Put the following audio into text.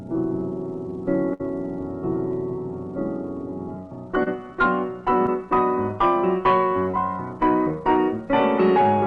(no speech)